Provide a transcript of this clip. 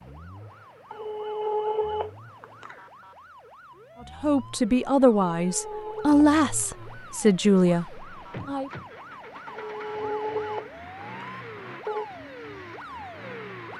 I hope to be otherwise. Alas, said Julia,